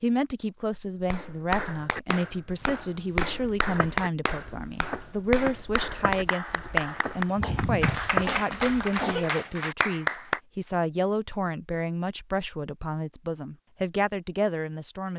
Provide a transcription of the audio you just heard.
He meant to keep close to the banks of the Rappahannock, and if he persisted he would surely come in time to Polk's army. The river swished high against its banks, and once or twice, when he caught dim glimpses of it through the trees, he saw a yellow torrent bearing much brushwood upon its bosom, have gathered together in the storm